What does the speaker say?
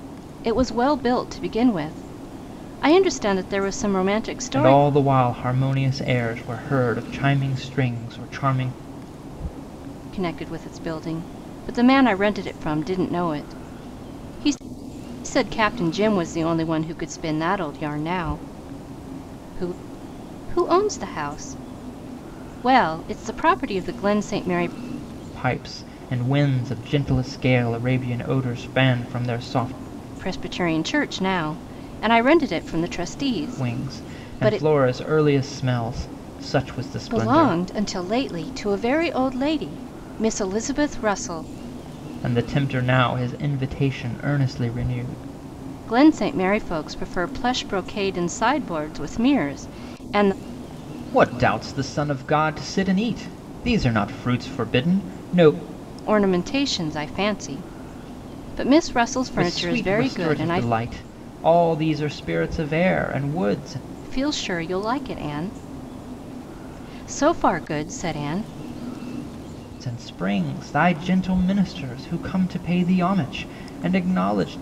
It was well built to begin with. I understand that there was some romantic story. And all the while harmonious airs were heard of chiming strings or charming connected with its building, but the man I rented it from didn't know it. He said Captain Jim was the only one who could spin that old yarn now. Who owns the house? Well, it's the property of the Glen St. Mary. Pipes and winds of gentlest scale Arabian odors fan from their soft Presbyterian church now, and I rented it from the trustees. Wings, and Flora's earliest smells, such was the splendor. Belonged until lately to a very old lady, Miss Elizabeth Russell. And the tempter now his invitation earnestly renewed. Glen St. Mary folks prefer plush brocade and sideboards with mirrors, and what doubts the Son of God to sit and eat? These are not fruits forbidden, no ornamentations, I fancy. But Miss Russell's furniture is very good, and I delight. All these are spirits of air and woods. Feel sure you'll like it, Anne. So far good, said Anne. And springs, thy gentle ministers, who come to pay thee homage, and acknowledge